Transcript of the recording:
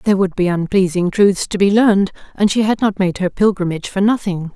There would be unpleasing truths to be learned, and she had not made her pilgrimage for nothing.